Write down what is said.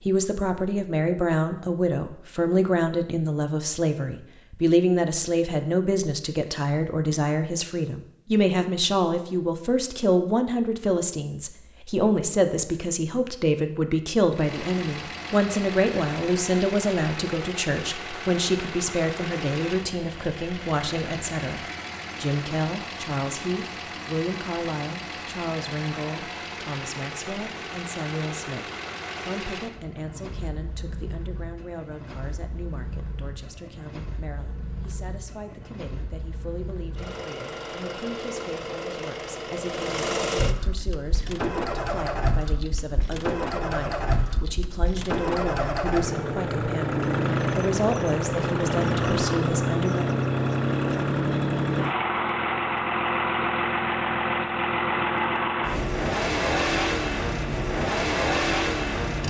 He was the property of Mary Brown, a widow, firmly grounded in the love of slavery, believing that a slave had no business to get tired or desire his freedom. "You may have Miss Shaw if you will first kill 100 Philistines." He only said this because he hoped David would be killed by the enemy. Once in a great while, Lucinda was allowed to go to church when she could be spared from her daily routine of cooking, washing, etc. Jim Kell, Charles Heath, William Carlyle, Charles Ringgold, Thomas Maxwell, and Samuel Smith. Tom Pigott and Ansel Cannon took the Underground Railroad cars at Newmarket, Dorchester County, Maryland. He satisfied the committee that he fully believed in freedom and would prove his faith by his works, as he commanded pursuers who would put to flight by the use of an ugly-looking knife, which he plunged into one of them, producing quite a panic. The result was that he was left to pursue his underground.